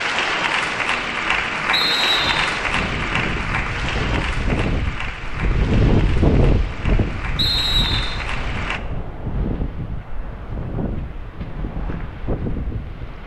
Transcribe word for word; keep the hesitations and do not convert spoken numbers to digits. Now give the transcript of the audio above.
(no speech)